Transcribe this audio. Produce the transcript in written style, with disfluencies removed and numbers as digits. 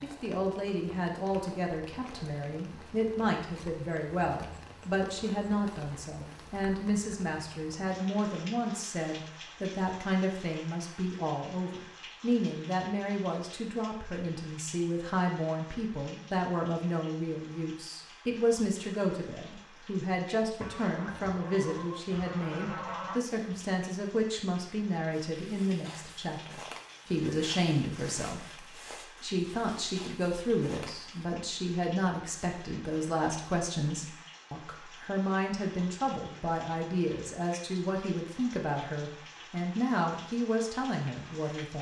If the old lady had altogether kept Mary, it might have been very well, but she had not done so, and Mrs. Masters had more than once said that that kind of thing must be all over, meaning that Mary was to drop her intimacy with high-born people that were of no real use. It was Mr. Gotobed, who had just returned from a visit which he had made, the circumstances of which must be narrated in the next chapter. She was ashamed of herself. She thought she could go through with it, but she had not expected those last questions. Her mind had been troubled by ideas as to what he would think about her, and now he was telling her what he thought.